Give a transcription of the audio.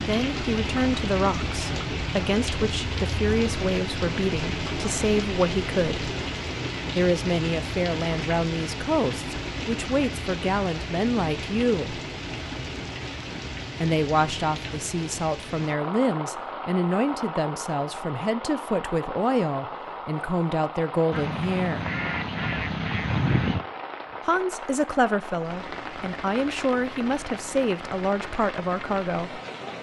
Then he returned to the rocks, against which the furious waves were beating, to save what he could. "There is many a fair land round these coasts, which waits for gallant men like you." And they washed off the sea salt from their limbs, and anointed themselves from head to foot with oil, and combed out their golden hair. Hans is a clever fellow, and I am sure he must have saved a large part of our cargo.